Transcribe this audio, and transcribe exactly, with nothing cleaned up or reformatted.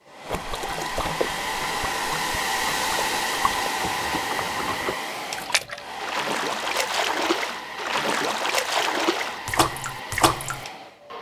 (no speech)